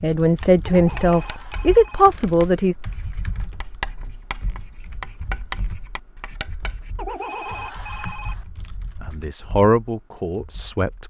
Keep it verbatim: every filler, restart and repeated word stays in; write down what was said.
Edwin said to himself, "Is it possible that he's..." And this horrible court swept